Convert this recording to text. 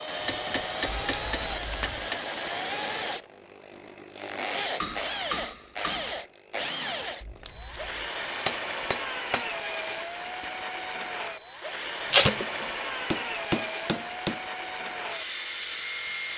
(no speech)